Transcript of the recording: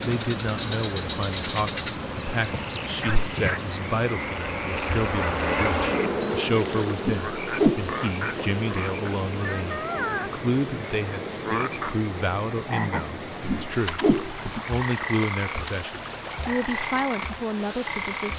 They did not know where to find the toxin. The package that she had said was vital for them was still beyond their reach. The chauffeur was dead, and he, Jimmy Dale, alone remained. The clue that they had still to prove valid or invalid, it was true, the only clue in their possession. We will be silenced until another physicist